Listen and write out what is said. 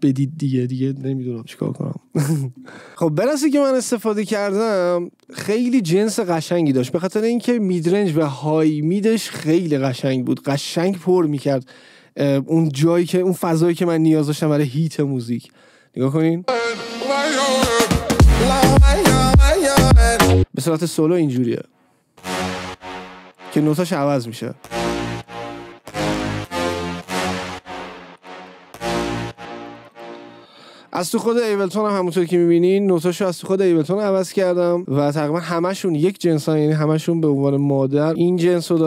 بدید دیگه نمیدونم چیکار کنم. خب براسه که من استفاده کردم خیلی جنس قشنگی داشت، به خاطر اینکه میدرنج و های میدش خیلی قشنگ بود، قشنگ پر میکرد اون جایی که اون فضایی که من نیاز داشتم برای هیت موزیک. نگاه کنین به صورت سولو اینجوریه که نوتاش عوض میشه. از تو خود ایبلتون هم همونطور که میبینین نوتاشو از تو خود ایبلتون عوض کردم و تقریبا همشون یک جنسان، یعنی همشون به عنوان مادر این جنس رو